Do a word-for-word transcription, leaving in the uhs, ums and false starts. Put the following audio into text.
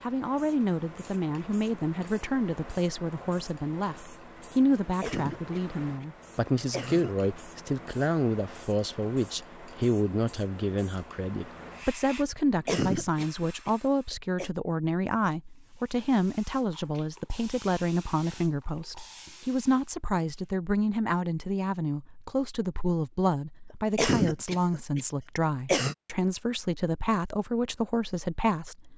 Having already noted that the man who made them had returned to the place where the horse had been left, he knew the backtrack would lead him there. But Missus Gilroy still clung with a force for which he would not have given her credit. But Zeb was conducted by signs which, although obscure to the ordinary eye, were to him intelligible as the painted lettering upon a finger post. He was not surprised at their bringing him out into the avenue, close to the pool of blood, by the coyotes long since licked dry. Transversely to the path over which the horses had passed,